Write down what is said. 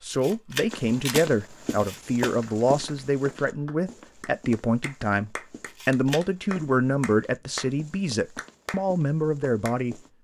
So they came together, out of fear of the losses they were threatened with, at the appointed time. And the multitude were numbered at the city Bezek, a small member of their body,